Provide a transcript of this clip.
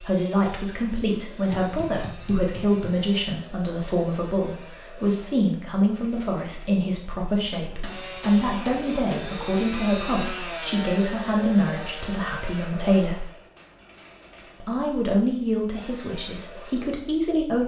Her delight was complete when her brother, who had killed the magician under the form of a bull, was seen coming from the forest in his proper shape, and that very day, according to her promise, she gave her hand in marriage to the happy young tailor. I would only yield to his wishes. He could easily open